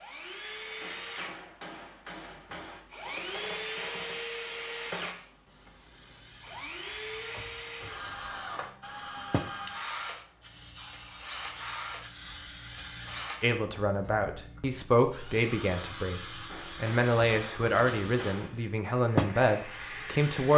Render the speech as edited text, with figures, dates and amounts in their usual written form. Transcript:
Able to run about. He spoke, day began to break, and Menelaus, who had already risen, leaving Helen in bed, came toward